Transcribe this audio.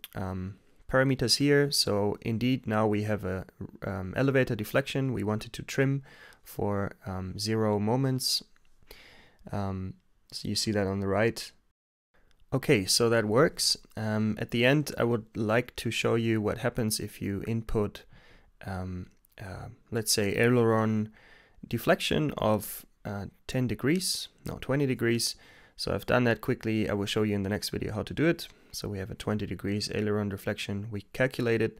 parameters here. So indeed, now we have a elevator deflection. We wanted to trim for 0 moments. So you see that on the right. Okay, so that works. At the end, I would like to show you what happens if you input, let's say, aileron deflection of 10 degrees, no, 20 degrees. So I've done that quickly. I will show you in the next video how to do it. So we have a 20 degrees aileron deflection. We calculate it.